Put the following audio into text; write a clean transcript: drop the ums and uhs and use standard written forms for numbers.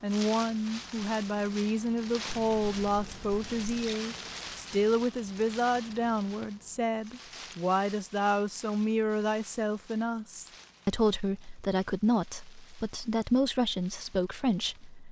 and one who had by reason of the cold lost both his ears, still with his visage downward, said, "Why dost thou so mirror thyself in us?" I told her that I could not, but that most Russians spoke French,